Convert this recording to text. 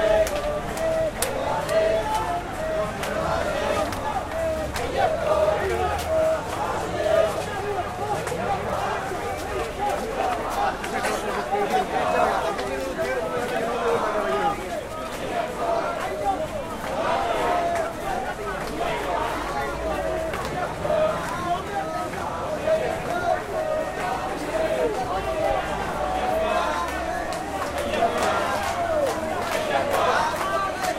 (no speech)